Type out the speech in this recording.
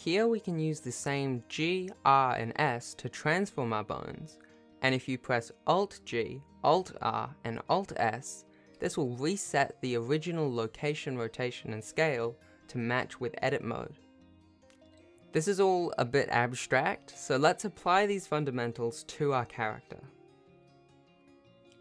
Here we can use the same G, R and S to transform our bones, and if you press Alt-G, Alt-R and Alt-S, this will reset the original location, rotation and scale to match with edit mode. This is all a bit abstract, so let's apply these fundamentals to our character.